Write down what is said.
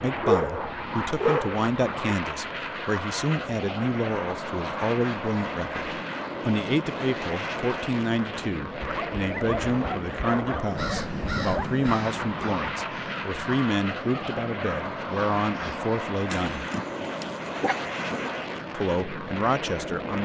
Mike Bonner, who took him to Wyandotte, Kansas, where he soon added new laurels to his already brilliant record. On the 8th of April, 1492, in a bedroom of the Carnegie Palace, about 3 miles from Florence, were 3 men grouped about a bed whereon a 4th lay dying. Buffalo and Rochester on